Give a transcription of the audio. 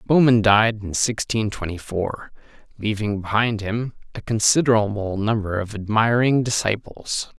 Bowman died in 1624, leaving behind him a considerable number of admiring disciples.